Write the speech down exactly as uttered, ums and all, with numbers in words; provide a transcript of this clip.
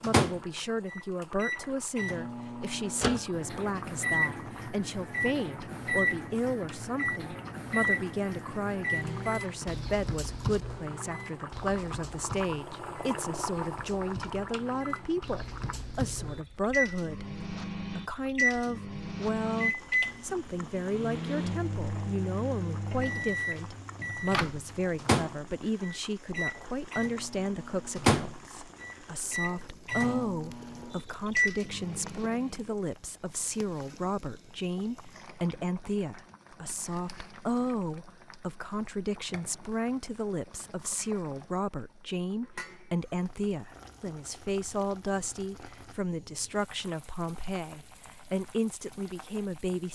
Mother will be sure to think you are burnt to a cinder if she sees you as black as that, and she'll faint, or be ill or something. Mother began to cry again. Father said bed was a good place after the pleasures of the stage. It's a sort of joined together lot of people, a sort of brotherhood, a kind of, well, something very like your temple, you know, only quite different. Mother was very clever, but even she could not quite understand the cook's accounts. A soft oh of contradiction sprang to the lips of Cyril, Robert, Jane, and Anthea. A soft oh of contradiction sprang to the lips of Cyril, Robert, Jane, and Anthea. Then his face all dusty from the destruction of Pompeii, and instantly became a baby